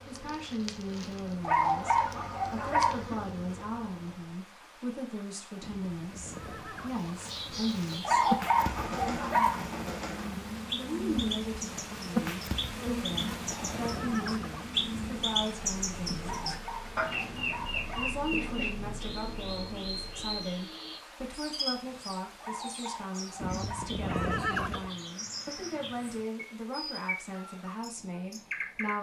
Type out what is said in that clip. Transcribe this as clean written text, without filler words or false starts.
His passions were enduring ones, a thirst for blood was allied in him with a thirst for tenderness, yes, tenderness. But when he related to time, over, felt familiar, the clouds found again. It was long before the domestic uproar had subsided, but towards 11 o'clock, the sisters found themselves together in the drawing room. Something that blended the rougher accents of the housemaid, now